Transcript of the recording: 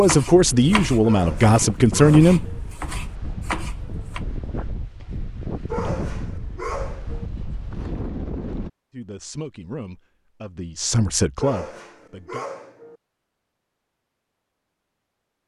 was, of course, the usual amount of gossip concerning him. To the smoking room of the Somerset Club.